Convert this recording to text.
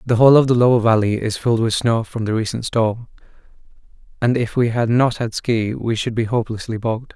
The whole of the lower valley is filled with snow from the recent storm, and if we had not had ski, we should be hopelessly bogged.